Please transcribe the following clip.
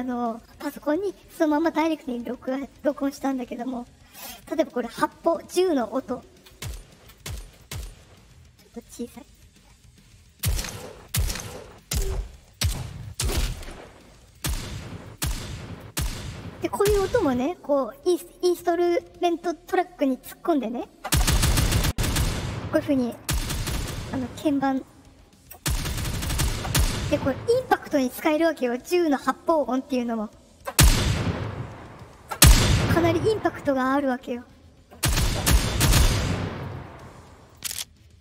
パソコンにそのままダイレクトに録音したんだけども、例えばこれ発砲、銃の音。ちょっと小さい。で、こういう音もね、こう、インストールメントトラックに突っ込んでね、こういう風に、鍵盤。で、これ、インパクトに使えるわけよ。銃の発砲音っていうのも。かなりインパクトがあるわけよ。